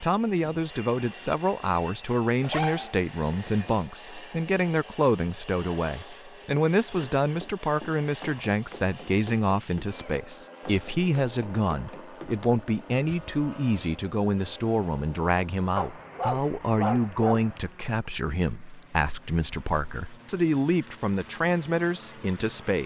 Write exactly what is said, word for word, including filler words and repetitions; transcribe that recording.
Tom and the others devoted several hours to arranging their staterooms and bunks and getting their clothing stowed away. And when this was done, Mister Parker and Mister Jenks said, gazing off into space, "If he has a gun, it won't be any too easy to go in the storeroom and drag him out." "How are you going to capture him?" asked Mister Parker. Cassidy leaped from the transmitters into space.